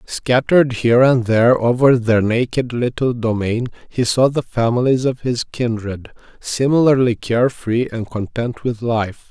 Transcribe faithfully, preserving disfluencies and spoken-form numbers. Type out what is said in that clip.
Scattered here and there over their naked little domain, he saw the families of his kindred, similarly carefree and content with life.